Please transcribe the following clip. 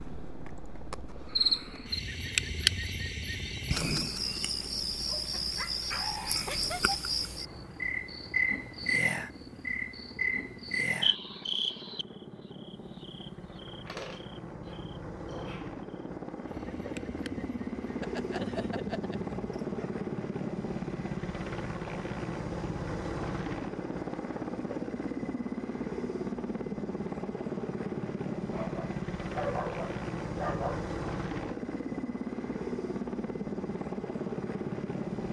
(no speech)